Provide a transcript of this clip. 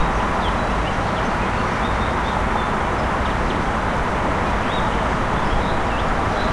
(no speech)